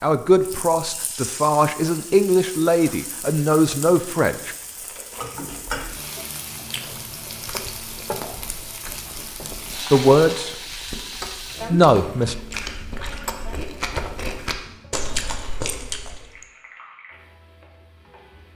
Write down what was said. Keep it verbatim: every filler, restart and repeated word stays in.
Our good Pross Defarge is an English lady and knows no French. The words? No, Miss...